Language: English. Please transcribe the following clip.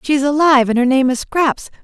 She's alive and her name is Scraps.